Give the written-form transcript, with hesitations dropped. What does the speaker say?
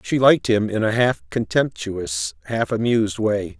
She liked him in a half-contemptuous, half-amused way.